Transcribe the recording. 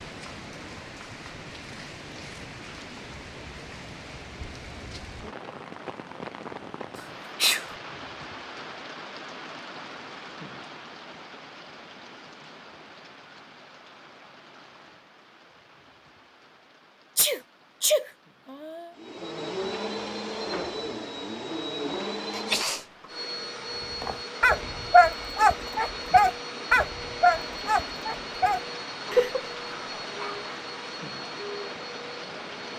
(no speech)